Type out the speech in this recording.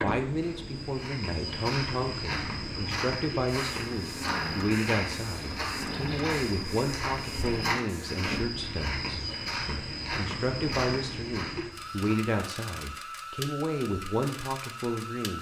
5 minutes before midnight, Tommy Tonkin, instructed by Mr. Root, who waited outside, came away with 1 pocket full of rings and shirt studs. Instructed by Mr. Root, who waited outside, came away with 1 pocket full of rings